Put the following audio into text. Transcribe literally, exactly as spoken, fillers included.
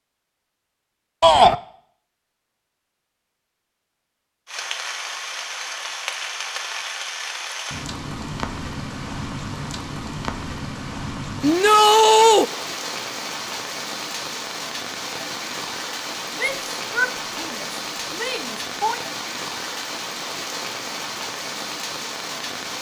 Oh! No! Mister Penis, please point.